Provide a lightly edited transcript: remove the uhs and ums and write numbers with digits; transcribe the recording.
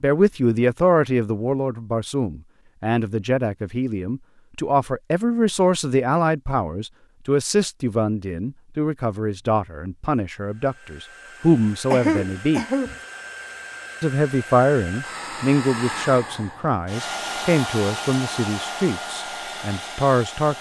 bear with you the authority of the warlord of Barsoom and of the Jeddak of Helium to offer every resource of the Allied powers to assist Yuvan Din to recover his daughter and punish her abductors, whomsoever they may be. Of heavy firing, mingled with shouts and cries, came to us from the city streets, and Tars Tark